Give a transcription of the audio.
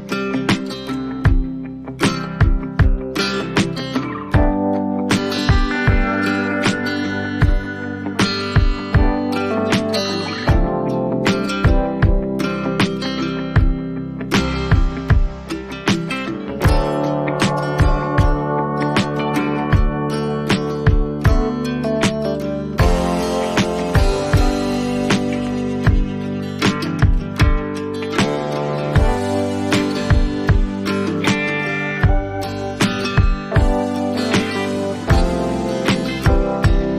(no speech)